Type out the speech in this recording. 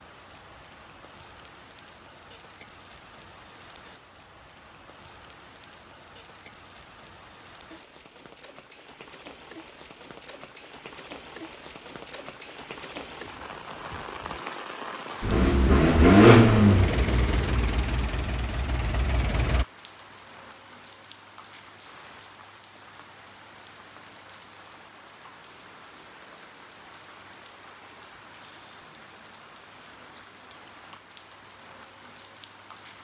(no speech)